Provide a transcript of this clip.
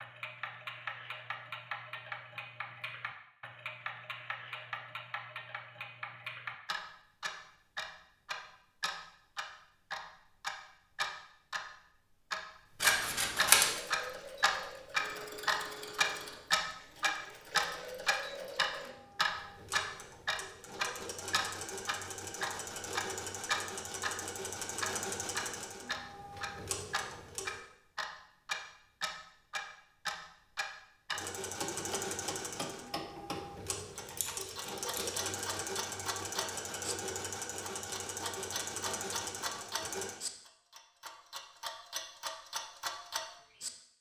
(no speech)